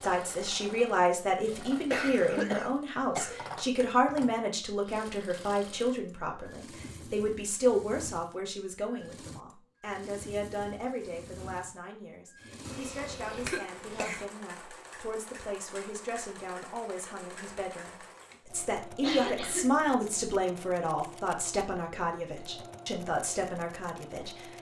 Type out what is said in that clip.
Besides this, she realized that if even here in her own house she could hardly manage to look after her 5 children properly, they would be still worse off where she was going with them all. And as he had done every day for the last 9 years, he stretched out his hand without getting up towards the place where his dressing gown always hung in his bedroom. It's that idiotic smile that's to blame for it all, thought Stepan Arkadyevitch.